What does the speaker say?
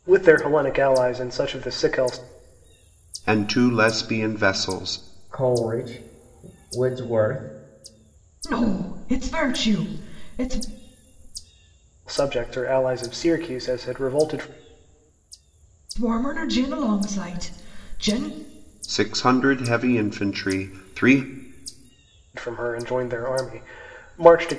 with their Hellenic allies and such of the Sikels. And 2 lesbian vessels. Coleridge, Wordsworth. No, it's virtue. It's... Subjects or allies of Syracuse as had revolted. Warmer or gin alongside. Gin... 600 heavy infantry, 3 from her and joined their army, marched